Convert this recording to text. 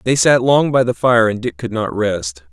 They sat long by the fire, and Dick could not rest.